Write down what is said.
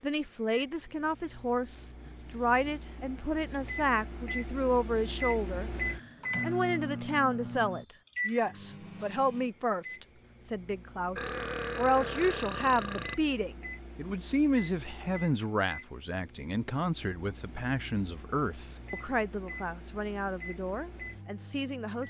Then he flayed the skin off his horse, dried it, and put it in a sack which he threw over his shoulder, and went into the town to sell it. "Yes, but help me first," said Big Klaus, "or else you shall have the beating." It would seem as if heaven's wrath was acting in concert with the passions of earth, cried Little Klaus, running out of the door and seizing the hose